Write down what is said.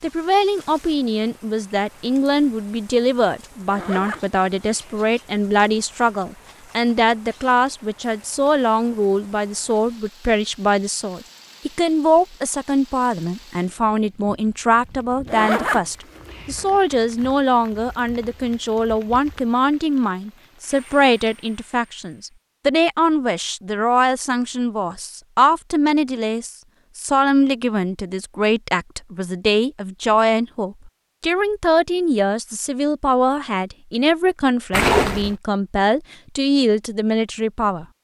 The prevailing opinion was that England would be delivered, but not without a desperate and bloody struggle, and that the class which had so long ruled by the sword would perish by the sword. He convoked a second parliament and found it more intractable than the first. The soldiers, no longer under the control of one commanding mind, separated into factions. The day on which the royal sanction was, after many delays, solemnly given to this great act was a day of joy and hope. During 13 years, the civil power had, in every conflict, been compelled to yield to the military power.